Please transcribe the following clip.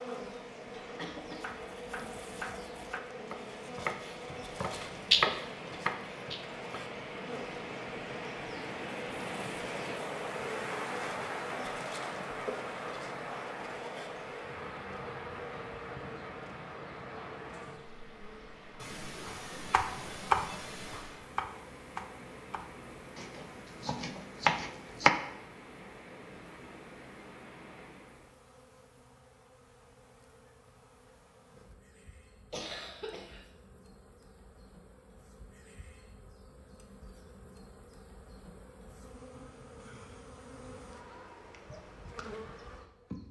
(no speech)